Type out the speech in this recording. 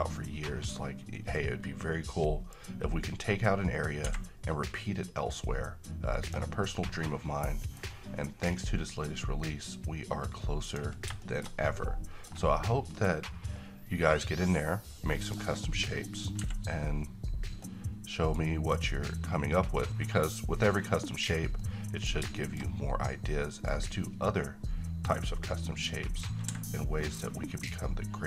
for years, like, hey, it'd be very cool if we can take out an area and repeat it elsewhere. It's been a personal dream of mine, and thanks to this latest release, we are closer than ever. So I hope that you guys get in there, make some custom shapes, and show me what you're coming up with, because with every custom shape, it should give you more ideas as to other types of custom shapes and ways that we can become the greatest